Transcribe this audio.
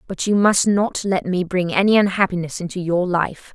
But you must not let me bring any unhappiness into your life.